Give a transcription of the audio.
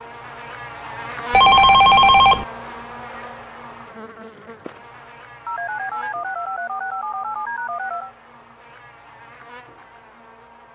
(no speech)